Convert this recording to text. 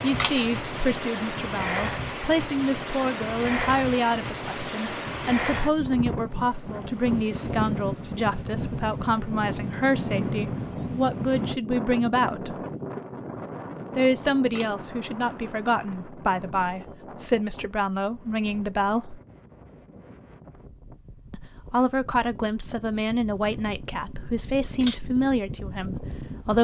"You see," pursued Mr. Ballow, "placing this poor girl entirely out of the question, and supposing it were possible to bring these scoundrels to justice without compromising her safety, what good should we bring about?" "There is somebody else who should not be forgotten, by the by," said Mr. Brownlow, ringing the bell. Oliver caught a glimpse of a man in a white nightcap, whose face seemed familiar to him, although